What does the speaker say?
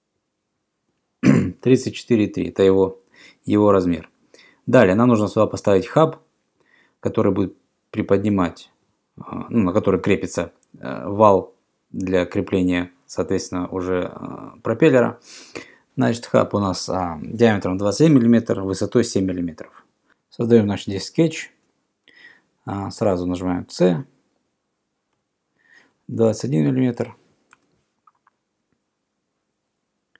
34,3. Это его размер. Далее нам нужно сюда поставить хаб, который будет приподнимать, на который крепится вал для крепления, соответственно, уже пропеллера. Значит, хаб у нас диаметром 21 мм, высотой 7 мм. Создаем наш здесь скетч. Сразу нажимаем C. 21 мм.